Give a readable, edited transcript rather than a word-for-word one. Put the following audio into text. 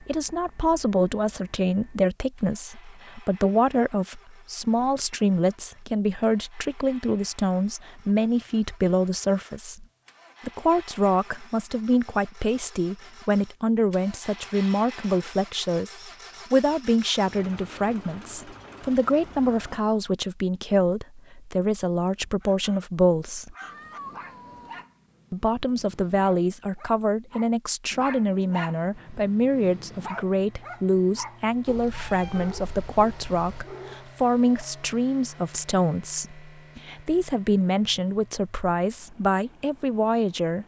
It is not possible to ascertain their thickness, but the water of small streamlets can be heard trickling through the stones many feet below the surface. The quartz rock must have been quite pasty when it underwent such remarkable flexures without being shattered into fragments. From the great number of cows which have been killed, there is a large proportion of bulls. The bottoms of the valleys are covered in an extraordinary manner by myriads of great, loose, angular fragments of the quartz rock, forming streams of stones. These have been mentioned with surprise by every voyager